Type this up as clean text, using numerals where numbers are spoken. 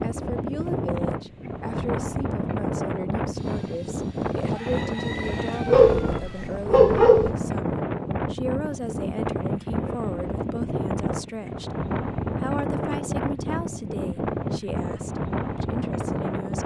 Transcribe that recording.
As for Beulah Village, after a sleep of months under deep snowdrifts, it had waked into the adorable youth of an early morning summer. She arose as they entered and came forward with both hands outstretched. "How are the Phi Sigma Taus today?" she asked, much interested in Noah's